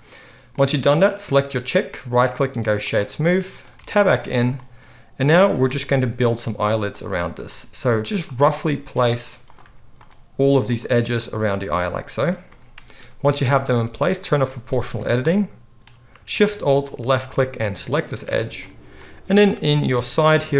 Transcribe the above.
Once you've done that, select your chick, right click and go Shade Smooth, tab back in, and now we're just going to build some eyelids around this. So just roughly place all of these edges around the eye like so. Once you have them in place, turn off proportional editing, Shift Alt left click and select this edge. And then in your side here,